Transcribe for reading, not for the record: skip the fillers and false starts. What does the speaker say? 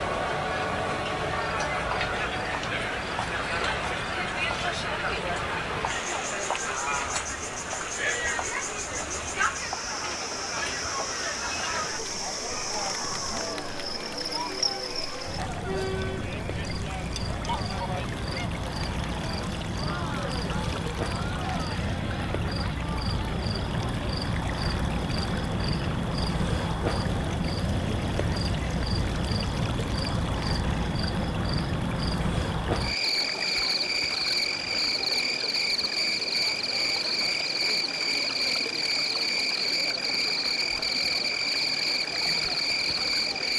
(no speech)